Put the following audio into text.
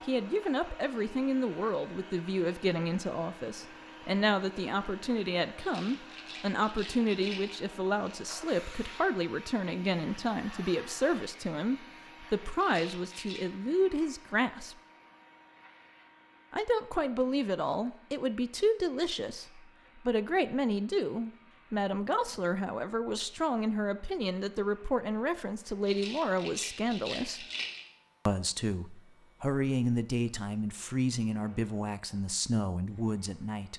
He had given up everything in the world with the view of getting into office, and now that the opportunity had come, an opportunity which, if allowed to slip, could hardly return again in time to be of service to him, the prize was to elude his grasp. I don't quite believe it all. It would be too delicious. But a great many do. Madame Goesler, however, was strong in her opinion that the report in reference to Lady Laura was scandalous. Was, too. Hurrying in the daytime and freezing in our bivouacs in the snow and woods at night.